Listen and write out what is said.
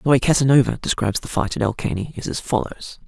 The way Casanova describes the fight at El Caney is as follows.